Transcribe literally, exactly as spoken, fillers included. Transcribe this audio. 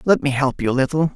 Let me help you a little.